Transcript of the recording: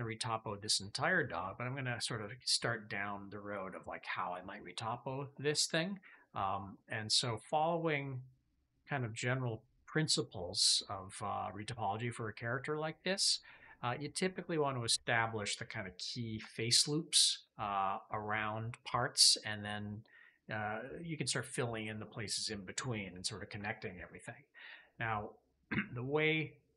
retopo this entire dog, but I'm going to sort of start down the road of like how I might retopo this thing. And so following kind of general principles of retopology for a character like this, you typically want to establish the kind of key face loops around parts, and then you can start filling in the places in between and sort of connecting everything. Now, the way